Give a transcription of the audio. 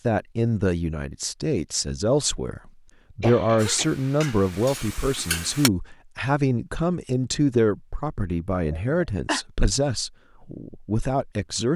that in the United States, as elsewhere, there are a certain number of wealthy persons who, having come into their property by inheritance, possess, without exerting